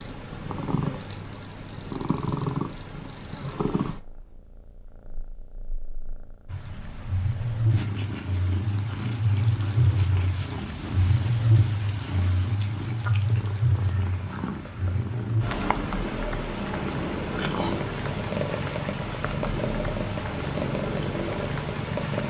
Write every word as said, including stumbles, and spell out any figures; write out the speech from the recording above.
(no speech)